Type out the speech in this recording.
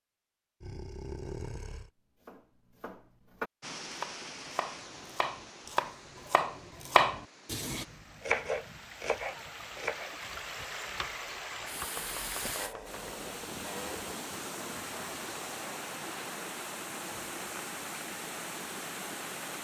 (no speech)